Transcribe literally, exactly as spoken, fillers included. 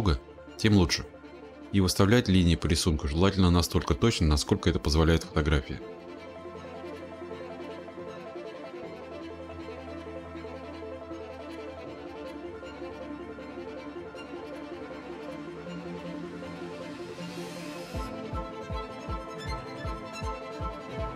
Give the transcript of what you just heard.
тем лучше. И выставлять линии по рисунку желательно настолько точно, насколько это позволяет фотография.